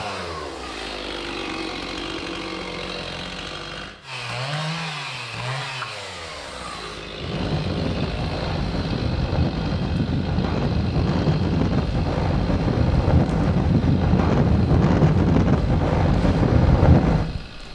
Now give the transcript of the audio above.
(no speech)